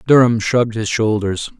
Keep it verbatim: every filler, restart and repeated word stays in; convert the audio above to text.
Durham shrugged his shoulders.